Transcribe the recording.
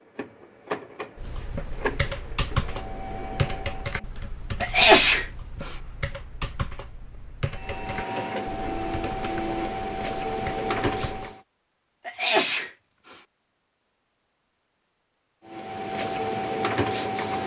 (no speech)